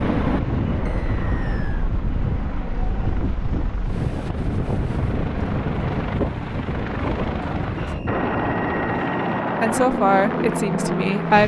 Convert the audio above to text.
And so far, it seems to me, I've